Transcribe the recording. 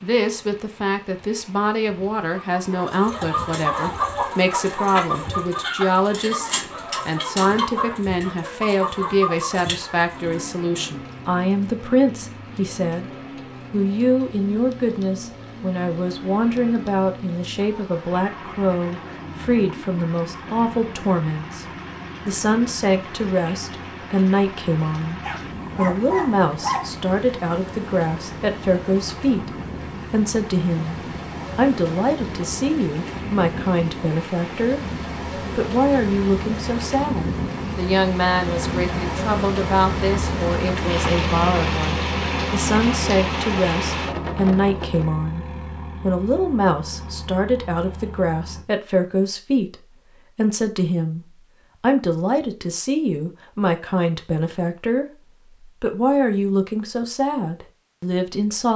This, with the fact that this body of water has no outlet whatever, makes a problem to which geologists and scientific men have failed to give a satisfactory solution. "I am the prince," he said, "who you, in your goodness, when I was wandering about in the shape of a black crow, freed from the most awful torments." The sun sank to rest, and night came on, when a little mouse started out of the grass at Ferko's feet, and said to him, "I'm delighted to see you, my kind benefactor, but why are you looking so sad?" The young man was greatly troubled about this, for it was a borrowed one. The sun sank to rest, and night came on, when a little mouse started out of the grass at Ferko's feet, and said to him, "I'm delighted to see you, my kind benefactor, but why are you looking so sad?" Lived in